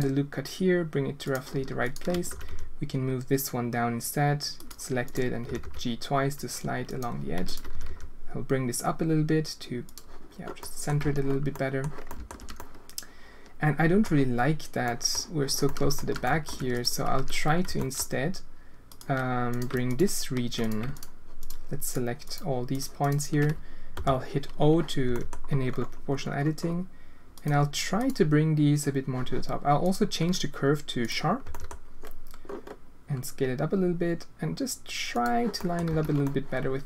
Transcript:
the loop cut here, bring it to roughly the right place. We can move this one down instead, select it and hit G twice to slide along the edge. I'll bring this up a little bit to just center it a little bit better. And I don't really like that we're so close to the back here, so I'll try to instead bring this region. Let's select all these points here. I'll hit O to enable proportional editing, and I'll try to bring these a bit more to the top. I'll also change the curve to sharp and scale it up a little bit, and just try to line it up a little bit better with